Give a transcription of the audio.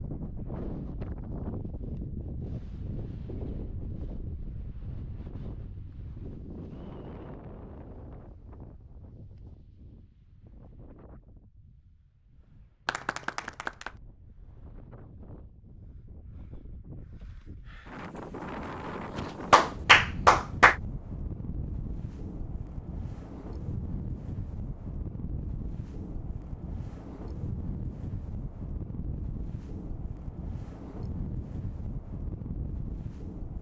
(no speech)